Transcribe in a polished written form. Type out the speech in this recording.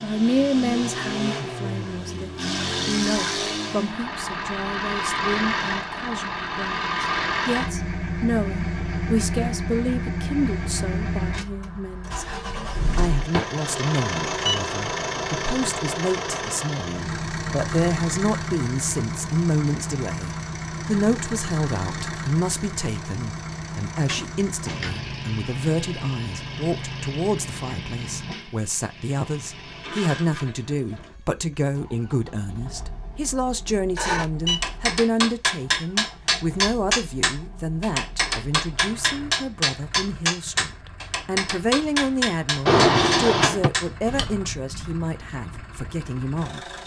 Mere men's hand flame was lit, we know, from heaps of dry waste wind and casual rains. Yet, knowing, we scarce believe it kindled so by mere men's hand. I have not lost a moment, however. The post was late this morning, but there has not been since a moment's delay. The note was held out and must be taken, and as she instantly and with averted eyes walked towards the fireplace where sat the others, he had nothing to do but to go in good earnest. His last journey to London had been undertaken with no other view than that of introducing her brother in Hill Street, and prevailing on the Admiral to exert whatever interest he might have for getting him on.